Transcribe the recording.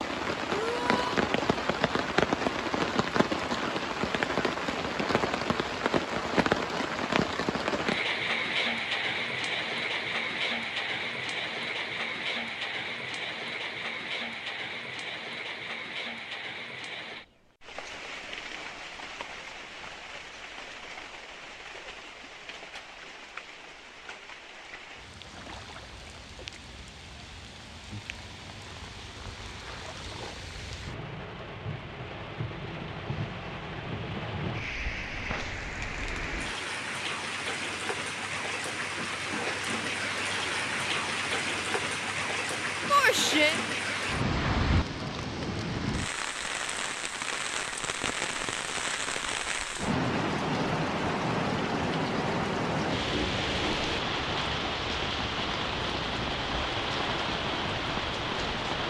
Shit.